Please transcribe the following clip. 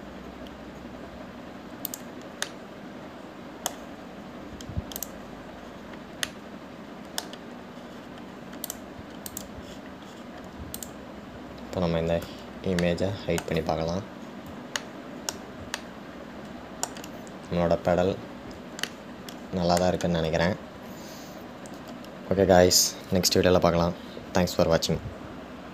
இப்போ நம்ம இந்த இமேஜை ஹைட் பண்ணி பார்க்கலாம். நம்மளோட பெடல் நல்லா தான் இருக்குன்னு நினைக்கிறேன். ஓகே காய்ஸ், நெக்ஸ்ட் வீடியோவில் பார்க்கலாம். தேங்க்ஸ் ஃபார் வாட்சிங்.